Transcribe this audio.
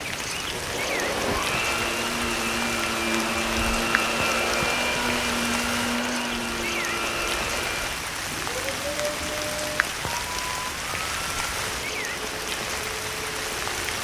(no speech)